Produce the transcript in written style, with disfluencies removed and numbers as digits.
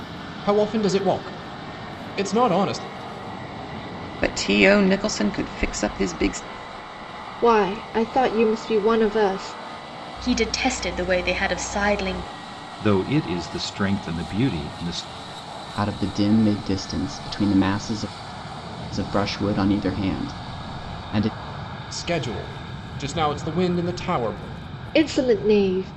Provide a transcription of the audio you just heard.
How often does it walk? It's not honest. But T.O. Nicholson could fix up his big... Why, I thought you must be one of us. He detested the way they had of sidling. Though it is the strength and the beauty in this... Out of the dim mid-distance between the masses of brushwood on either hand. And it... Schedule. Just now it's the wind in the tower. Insolent knave.